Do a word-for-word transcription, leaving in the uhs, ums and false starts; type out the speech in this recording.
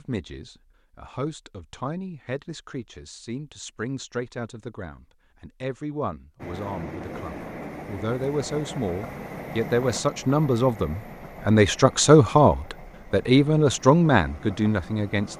midges, a host of tiny, headless creatures seemed to spring straight out of the ground, and every one was armed with a club. Although they were so small, yet there were such numbers of them, and they struck so hard, that even a strong man could do nothing against them.